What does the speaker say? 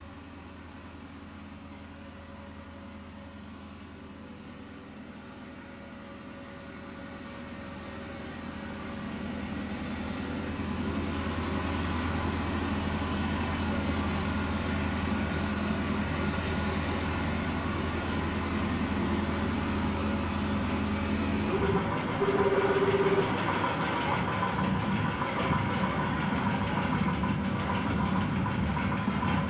(no speech)